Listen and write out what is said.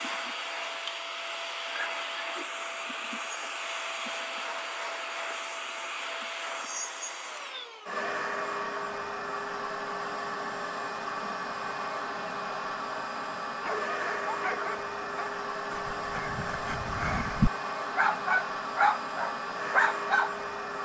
(no speech)